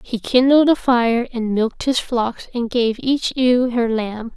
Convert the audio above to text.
He kindled a fire and milked his flocks and gave each ewe her lamb.